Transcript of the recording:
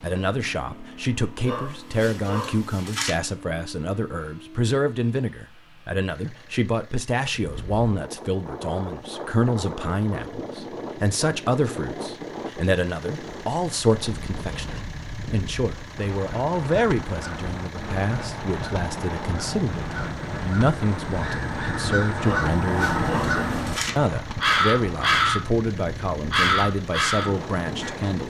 At another shop, she took capers, tarragon, cucumbers, sassafras, and other herbs preserved in vinegar. At another, she bought pistachios, walnuts, filberts, almonds, kernels of pineapples, and such other fruits. And at another, all sorts of confectionery. In short, they were all very pleasant during the repast, which lasted a considerable time. Nothing's wanting could serve to render it. Another, very large, supported by columns and lighted by several branched candles,